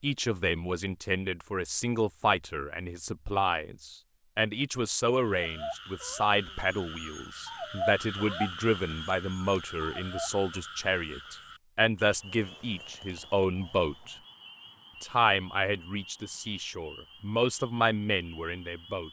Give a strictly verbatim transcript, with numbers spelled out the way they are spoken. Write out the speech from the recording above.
Each of them was intended for a single fighter and his supplies, and each was so arranged with side paddle wheels that it would be driven by the motor in the soldier's chariot, and thus give each his own boat. Time I had reached the seashore, most of my men were in their boats.